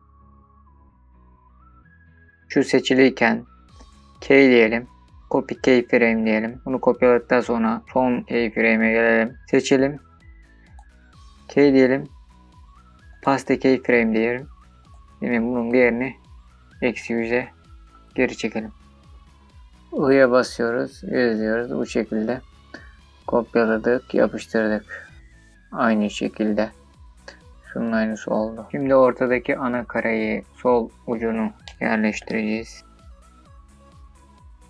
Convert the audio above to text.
Şu seçiliyken key diyelim. Copy keyframe diyelim. Bunu kopyaladıktan sonra son keyframe'e gelelim. Seçelim. Key diyelim. Paste keyframe diyelim. Yine bunun değerini -100'e geri çekelim. I'ya basıyoruz. 100 diyoruz. Bu şekilde kopyaladık. Yapıştırdık. Aynı şekilde. Şunun aynısı oldu. Şimdi ortadaki ana kareyi sol ucunu yerleştireceğiz.